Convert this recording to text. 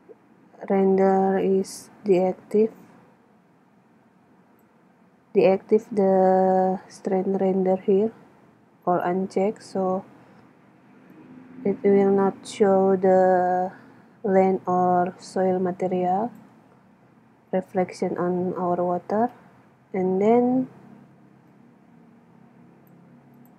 render is deactive. Deactive the strand render here or uncheck, so it will not show the land or soil material reflection on our water. And then